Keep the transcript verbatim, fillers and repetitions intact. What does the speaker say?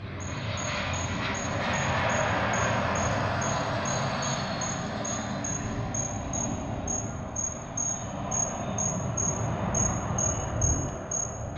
(no speech)